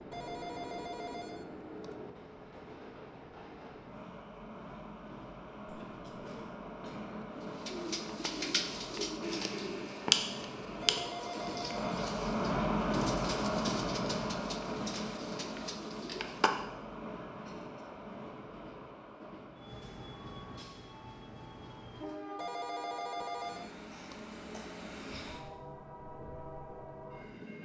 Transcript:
(no speech)